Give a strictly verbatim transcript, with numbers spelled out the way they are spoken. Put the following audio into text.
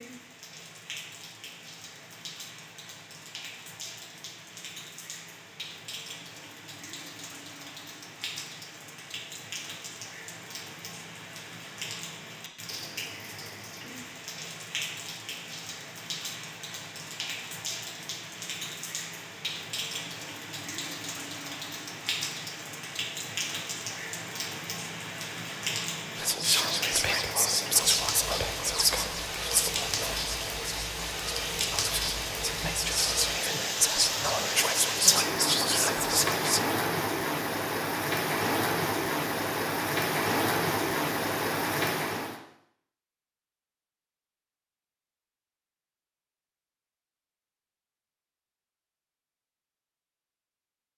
(no speech)